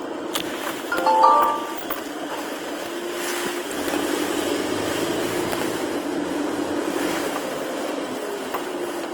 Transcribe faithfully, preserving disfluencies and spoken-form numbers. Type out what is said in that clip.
(no speech)